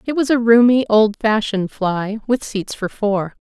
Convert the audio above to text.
It was a roomy, old-fashioned fly with seats for 4.